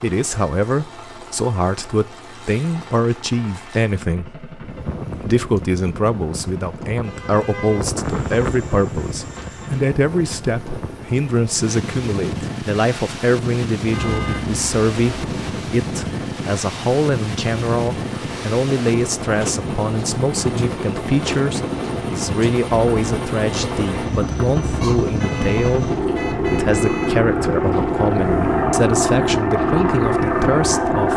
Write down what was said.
It is, however, so hard to attain or achieve anything. Difficulties and troubles without end are opposed to every purpose, and at every step, hindrances accumulate. The life of every individual, if we survey it as a whole and in general, and only lay stress upon its most significant features, is really always a tragedy, but gone through in detail, it has the character of a comedy. Satisfaction, the quenching of the thirst of